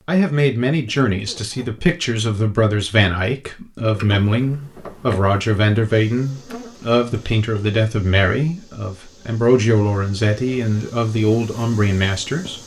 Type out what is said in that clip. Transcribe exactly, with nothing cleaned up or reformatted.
I have made many journeys to see the pictures of the brothers Van Eyck, of Memling, of Roger van der Weyden, of the painter of the Death of Mary, of Ambrogio Lorenzetti, and of the old Umbrian masters.